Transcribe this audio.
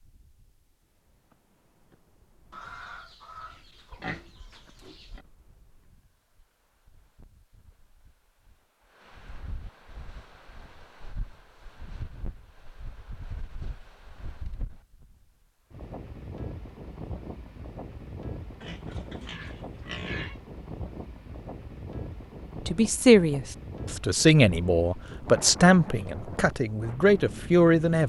To be serious. To sing anymore, but stamping and cutting with greater fury than ever.